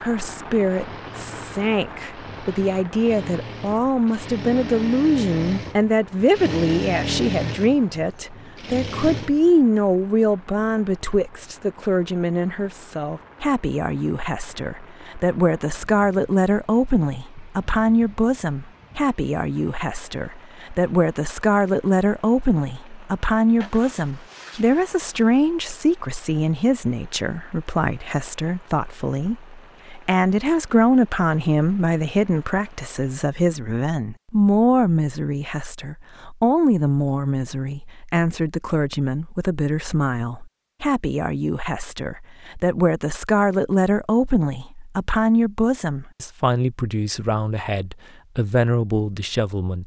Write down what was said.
Her spirit sank with the idea that all must have been a delusion, and that vividly as she had dreamed it, there could be no real bond betwixt the clergyman and herself. Happy are you, Hester, that wear the scarlet letter openly upon your bosom. Happy are you, Hester, that wear the scarlet letter openly upon your bosom. There is a strange secrecy in his nature, replied Hester thoughtfully, and it has grown upon him by the hidden practices of his revenge. More misery, Hester, only the more misery, answered the clergyman with a bitter smile. Happy are you, Hester, that wear the scarlet letter openly upon your bosom. Finally produced around the head a venerable dishevelment,